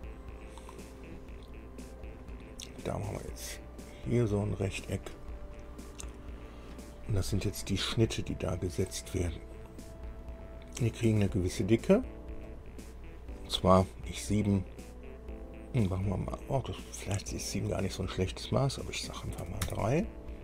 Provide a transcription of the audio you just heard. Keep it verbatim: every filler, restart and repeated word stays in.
Da machen wir jetzt hier so ein Rechteck. Und das sind jetzt die Schnitte, die da gesetzt werden. Die kriegen eine gewisse Dicke. Und zwar nicht sieben. Machen wir mal. Oh, das, vielleicht ist sieben gar nicht so ein schlechtes Maß, aber ich sage einfach mal drei.